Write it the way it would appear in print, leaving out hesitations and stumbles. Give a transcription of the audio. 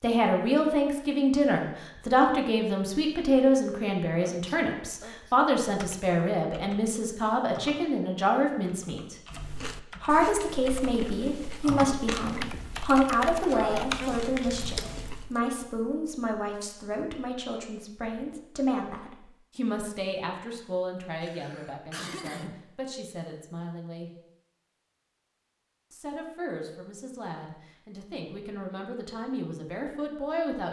They had a real Thanksgiving dinner. The doctor gave them sweet potatoes and cranberries and turnips. Father sent a spare rib, and Mrs. Cobb a chicken and a jar of mincemeat. Hard as the case may be, you must be hung out of the way of further mischief. My spoons, my wife's throat, my children's brains demand that. You must stay after school and try again, Rebecca, she said, but she said it smilingly. Set of furs for Mrs. Ladd, and to think we can remember the time he was a barefoot boy without